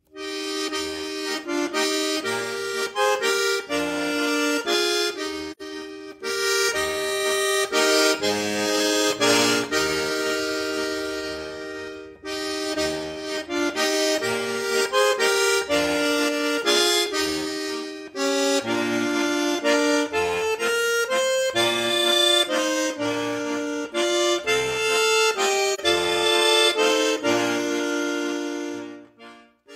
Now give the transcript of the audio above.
(no speech)